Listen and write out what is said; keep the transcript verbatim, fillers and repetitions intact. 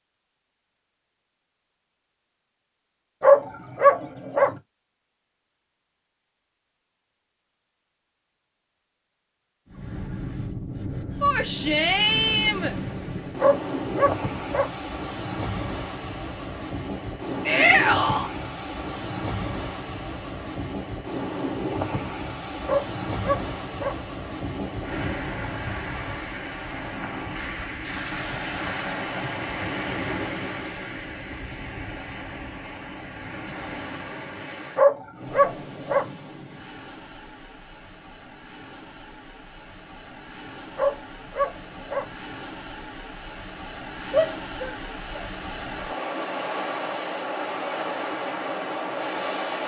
For shame! Yeah!